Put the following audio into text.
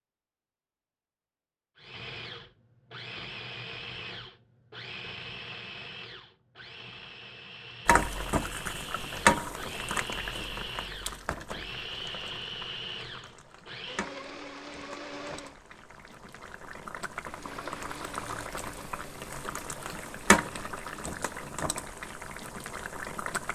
(no speech)